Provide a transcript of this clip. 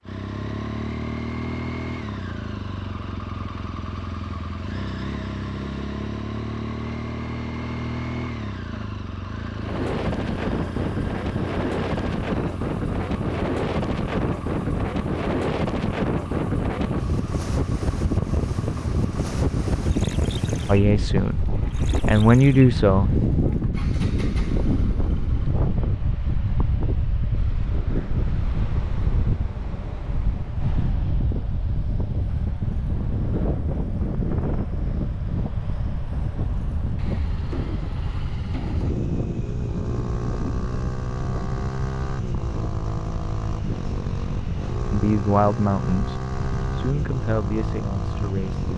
soon, and when you do so, these wild mountains soon compelled the assailants to raise